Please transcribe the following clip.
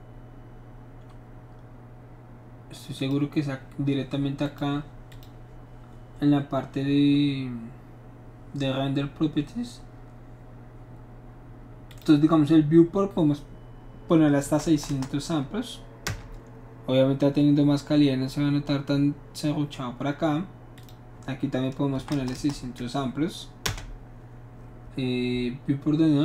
Estoy seguro que es directamente acá en la parte de render properties. Entonces digamos el viewport podemos ponerle hasta 600 samples. Obviamente va teniendo más calidad, no se va a notar tan serruchado por acá. Aquí también podemos ponerle 600 samples. Viewport de